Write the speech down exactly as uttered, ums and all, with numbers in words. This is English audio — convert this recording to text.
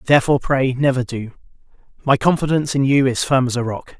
Therefore pray, never do. My confidence in you is firm as a rock.